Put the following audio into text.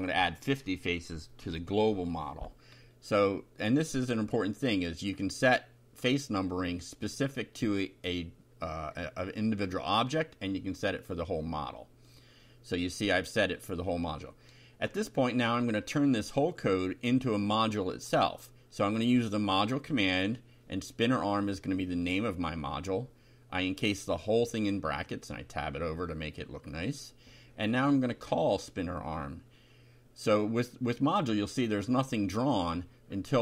I'm going to add 50 faces to the global model. So, and this is an important thing, is you can set face numbering specific to an individual object, and you can set it for the whole model. So you see I've set it for the whole module. At this point now I'm going to turn this whole code into a module itself. So I'm going to use the module command, and spinner arm is going to be the name of my module. I encase the whole thing in brackets and I tab it over to make it look nice. And now I'm going to call spinner arm. So with module, you'll see there's nothing drawn until